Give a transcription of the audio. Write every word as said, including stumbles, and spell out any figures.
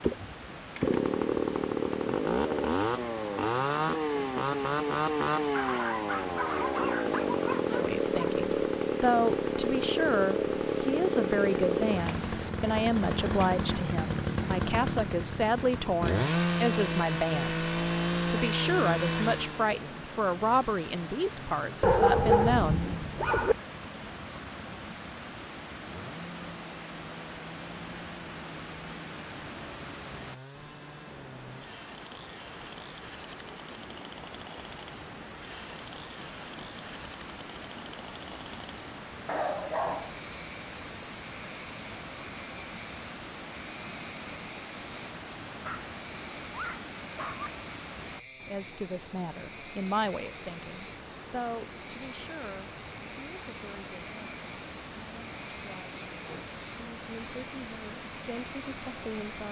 way of thinking. Though, to be sure, he is a very good man, and I am much obliged to him. My cassock is sadly torn, as is my band. To be sure, I was much frightened, for a robbery in these parts has not been known. As to this matter, in my way of thinking, though, to be sure, he is a very good man, and I am much obliged to him. He imprison her gently suspecting himself